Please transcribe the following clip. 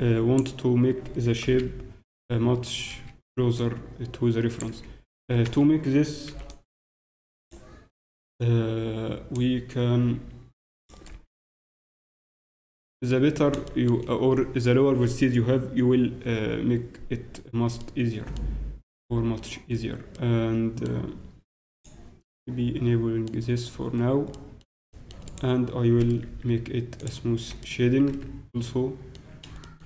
want to make the shape much closer to the reference. To make this we can, the better you or the lower voltage you have, you will make it much easier and maybe enabling this for now, and I will make it a smooth shading also.